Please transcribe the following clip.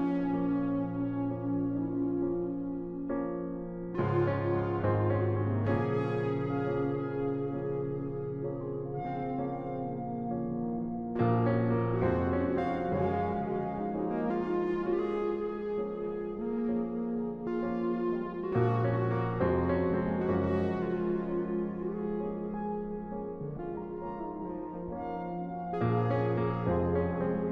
(no speech)